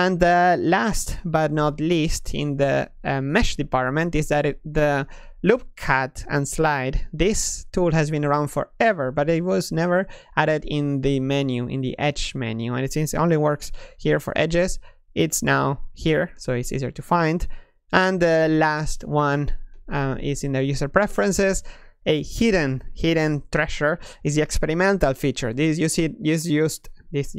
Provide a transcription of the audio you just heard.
And last but not least in the mesh department is that the loop cut and slide, this tool has been around forever, but it was never added in the menu, in the edge menu, and since it only works here for edges, it's now here, so it's easier to find. And the last one is in the user preferences. A hidden treasure is the experimental feature. This is used